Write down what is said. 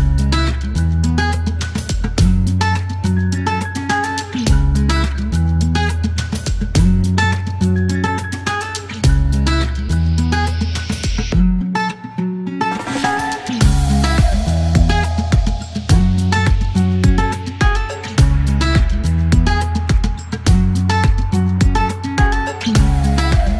(no speech)